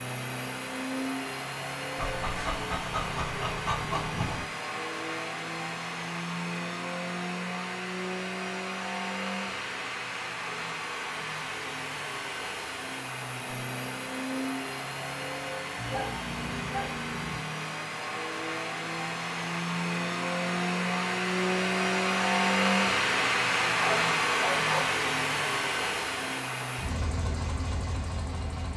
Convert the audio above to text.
(no speech)